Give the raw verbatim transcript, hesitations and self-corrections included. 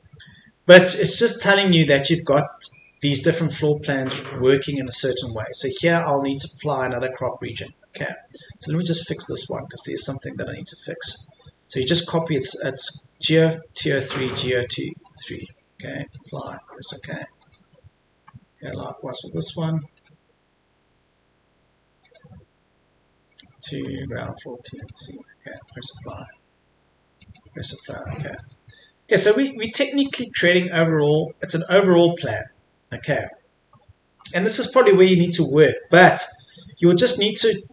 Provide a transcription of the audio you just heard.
But it's just telling you that you've got these different floor plans working in a certain way. So here I'll need to apply another crop region. Okay, so let me just fix this one because there's something that I need to fix. So you just copy it's, it's geo T O three, geo T three. Okay, apply, press OK. Okay, likewise for this one. To ground floor T N C. Okay, press apply. Press apply. Okay. Okay, so we, we're technically creating overall, it's an overall plan. Okay. And this is probably where you need to work, but you'll just need to